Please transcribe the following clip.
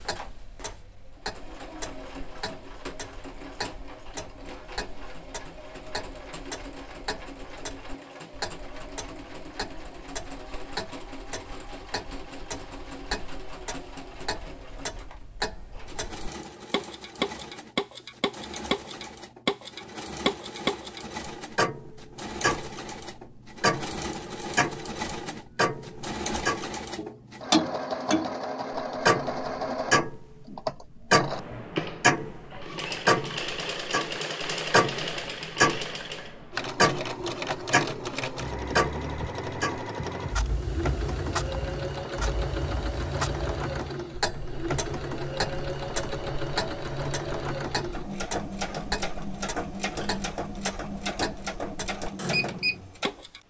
(no speech)